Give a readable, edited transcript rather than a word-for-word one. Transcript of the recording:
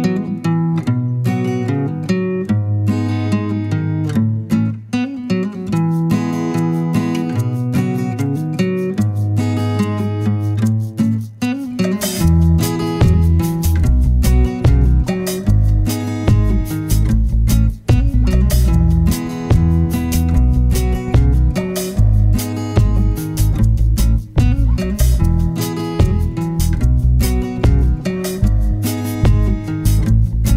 (no speech)